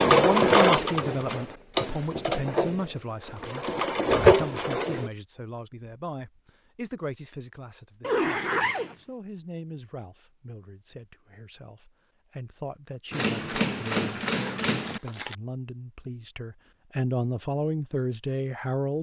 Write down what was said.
One form of skill development upon which depends so much of life's happiness, and accomplishment is measured so largely thereby, is the greatest physical asset of this time. So his name is Ralph, Mildred said to herself, and thought that she had spent in London pleased her. And on the following Thursday, Harold